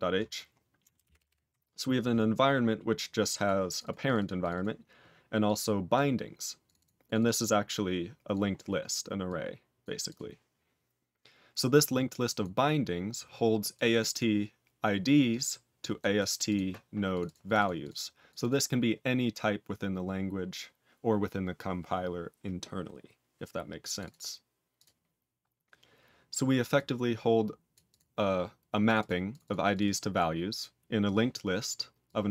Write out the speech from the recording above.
.h. So we have an environment which just has a parent environment and also bindings. And this is actually a linked list, an array, basically. So this linked list of bindings holds AST IDs to AST node values. So this can be any type within the language or within the compiler internally, if that makes sense. So we effectively hold a mapping of IDs to values in a linked list